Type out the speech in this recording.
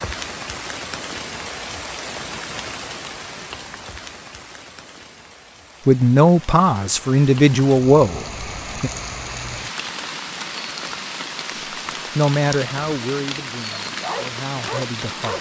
with no pause for individual woe. No matter how weary the brain or how heavy the heart.